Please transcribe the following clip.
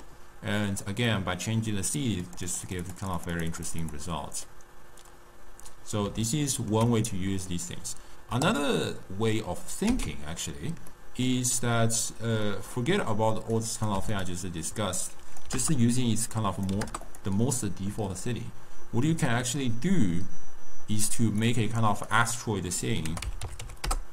And again, by changing the seed, just to give kind of very interesting results. So this is one way to use these things. Another way of thinking actually is that forget about all this kind of thing I just discussed. Just using is kind of the most default setting. What you can actually do is to make a kind of asteroid scene